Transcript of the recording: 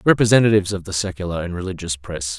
representatives of the secular and religious press.